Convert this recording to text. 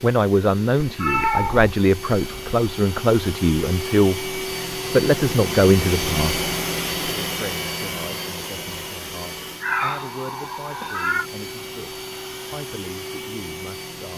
When I was unknown to you, I gradually approached closer and closer to you until... But let us not go into the past. I have a word of advice for you, and it is this. I believe that you must die.